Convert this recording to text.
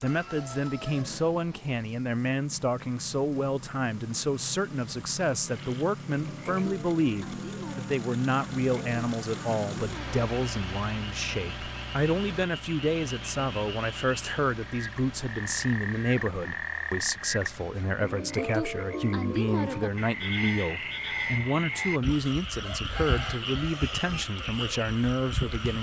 Their methods then became so uncanny and their man-stalking so well-timed and so certain of success that the workmen firmly believed that they were not real animals at all, but devils in lion's shape. I had only been a few days at Tsavo when I first heard that these brutes had been seen in the neighborhood, always successful in their efforts to capture a human being for their nightly meal, and 1 or 2 amusing incidents occurred to relieve the tension from which our nerves were beginning